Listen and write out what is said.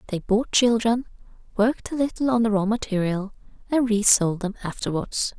They bought children, worked a little on the raw material, and resold them afterwards.